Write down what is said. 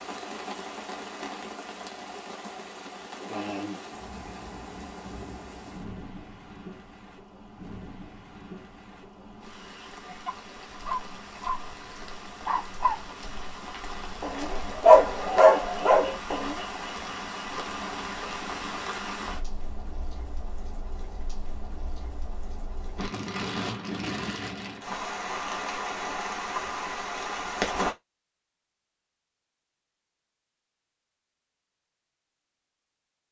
(no speech)